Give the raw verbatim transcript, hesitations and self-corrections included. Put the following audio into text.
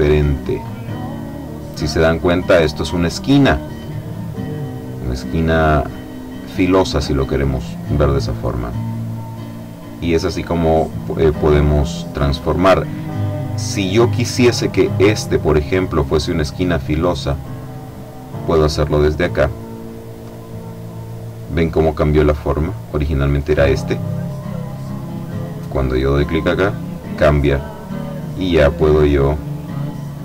diferente. Si se dan cuenta, esto es una esquina, una esquina filosa, si lo queremos ver de esa forma, y es así como eh, podemos transformar. Si yo quisiese que este, por ejemplo, fuese una esquina filosa, puedo hacerlo desde acá. ¿Ven cómo cambió la forma? Originalmente era este. Cuando yo doy clic acá, cambia, y ya puedo yo